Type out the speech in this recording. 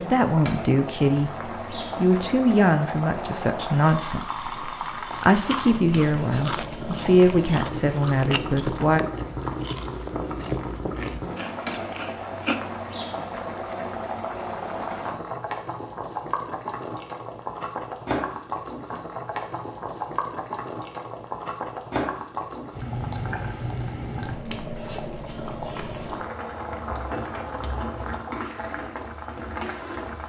That won't do, Kitty. You are too young for much of such nonsense. I shall keep you here a while and see if we can't settle matters both of what.